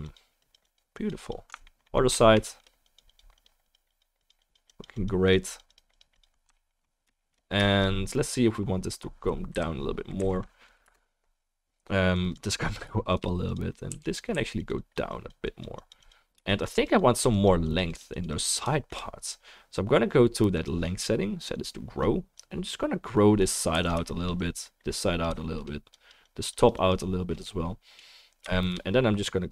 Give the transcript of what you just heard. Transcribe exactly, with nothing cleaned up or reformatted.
Beautiful. Other side. Looking great. And let's see if we want this to come down a little bit more. Um, this can go up a little bit, and this can actually go down a bit more. And I think I want some more length in those side parts. So I'm going to go to that length setting, set this to grow. I'm just going to grow this side out a little bit, this side out a little bit, this top out a little bit as well. Um, and then I'm just going to